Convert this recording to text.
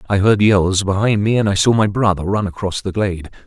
I heard yells behind me and I saw my brother run across the glade,